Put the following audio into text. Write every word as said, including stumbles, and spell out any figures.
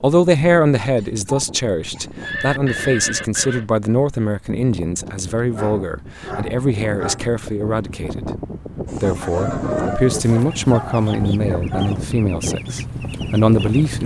Although the hair on the head is thus cherished, that on the face is considered by the North American Indians as very vulgar, and every hair is carefully eradicated. Therefore, it appears to be much more common in the male than in the female sex, and on the belief in